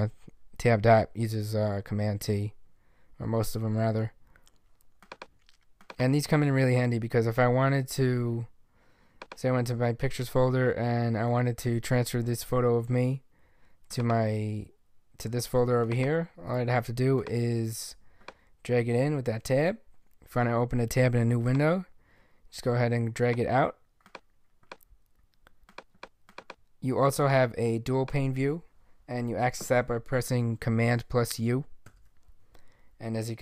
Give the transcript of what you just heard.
tab dot uses Command T, or most of them rather. And these come in really handy because if I wanted to, say I went to my pictures folder and I wanted to transfer this photo of me to this folder over here, all I'd have to do is drag it in with that tab. If I want to open a tab in a new window, just go ahead and drag it out. You also have a dual pane view, and you access that by pressing Command plus U. And as you can